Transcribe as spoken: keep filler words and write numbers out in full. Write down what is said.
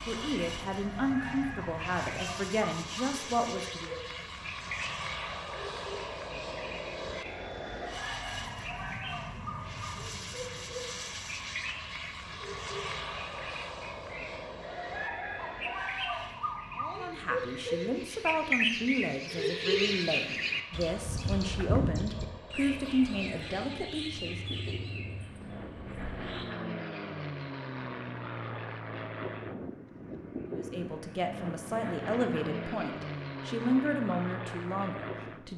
for Edith had an uncomfortable habit of forgetting just what was to be. All unhappy, she limps about on three legs as if really lame. This, when she opened, proved to contain a delicately chased baby. Able to get from a slightly elevated point, she lingered a moment or two longer to